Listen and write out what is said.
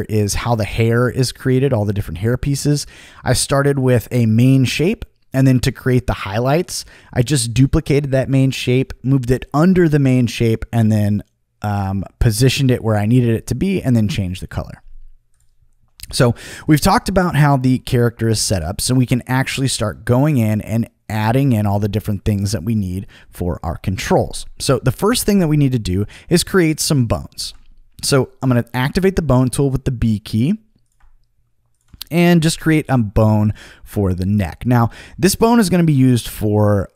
is how the hair is created, all the different hair pieces. I started with a main shape, and then to create the highlights, I just duplicated that main shape, moved it under the main shape, and then positioned it where I needed it to be, and then changed the color. So we've talked about how the character is set up, so we can actually start going in and adding in all the different things that we need for our controls. So the first thing that we need to do is create some bones. So I'm going to activate the bone tool with the B key and just create a bone for the neck. Now, this bone is going to be used for